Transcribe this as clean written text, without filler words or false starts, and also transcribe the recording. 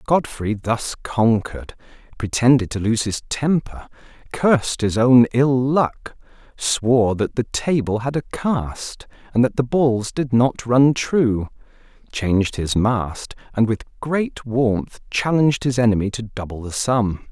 Godfrey thus conquered, pretended to lose his temper, cursed his own ill luck, swore that the table had a cast, and that the balls did not run true, changed his mast, and with great warmth challenged his enemy to double the sum.